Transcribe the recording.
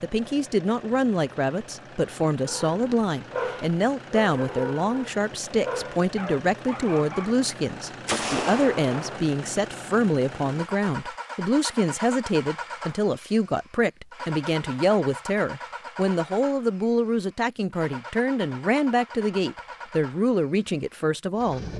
The Pinkies did not run like rabbits, but formed a solid line and knelt down with their long, sharp sticks pointed directly toward the Blueskins, the other ends being set firmly upon the ground. The Blueskins hesitated until a few got pricked and began to yell with terror. When the whole of the Boolooroo's attacking party turned and ran back to the gate, their ruler reaching it first of all,